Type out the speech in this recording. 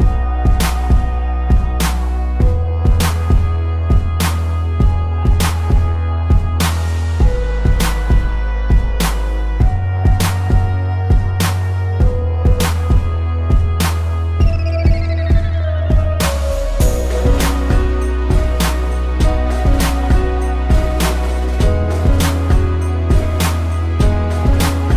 (no speech)